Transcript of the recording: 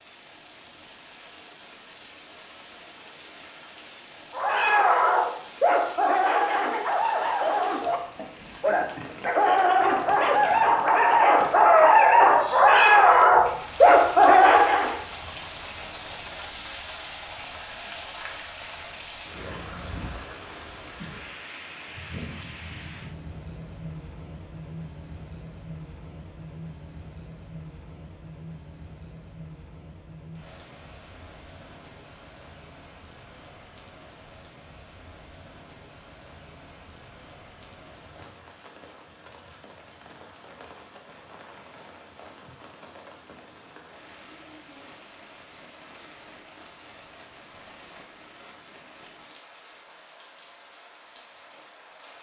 (no speech)